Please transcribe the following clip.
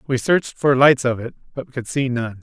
We searched for lights of it, but could see none.